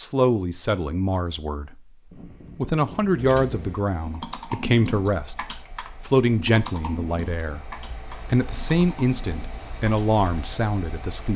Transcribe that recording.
slowly settling Marsward. Within 100 yards of the ground, it came to rest, floating gently in the light air. And at the same instant, an alarm sounded at the sleeping